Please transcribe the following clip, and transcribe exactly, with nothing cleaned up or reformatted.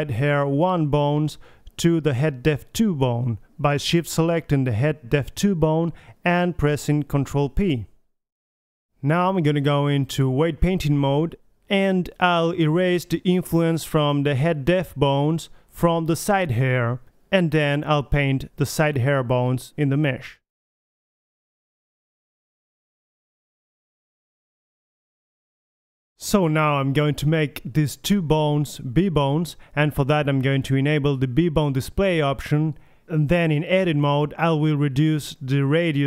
hair one bones to the head def two bone by shift selecting the head def two bone and pressing control P. Now I'm going to go into weight painting mode and I'll erase the influence from the head def bones from the side hair, and then I'll paint the side hair bones in the mesh. So now I'm going to make these two bones B-bones, and for that I'm going to enable the B-bone display option, and then in edit mode I will reduce the radius